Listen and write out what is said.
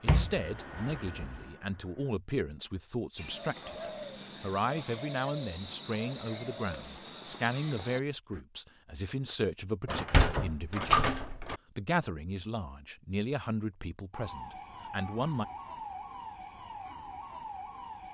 Instead, negligently and to all appearance with thoughts abstracted, her eyes every now and then straying over the ground, scanning the various groups as if in search of a particular individual. The gathering is large, nearly 100 people present, and one might